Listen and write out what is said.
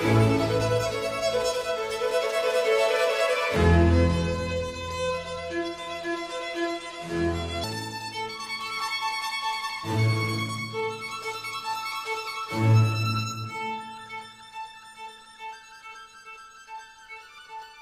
(no speech)